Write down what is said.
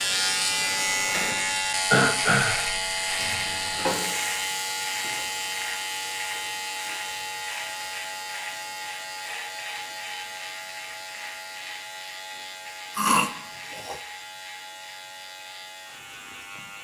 (no speech)